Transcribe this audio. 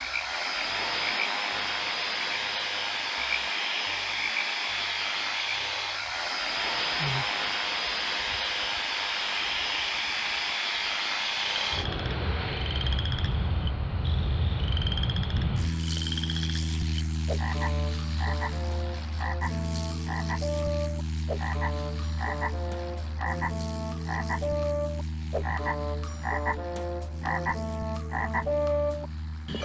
(no speech)